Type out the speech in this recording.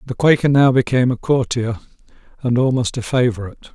The Quaker now became a courtier and almost a favourite.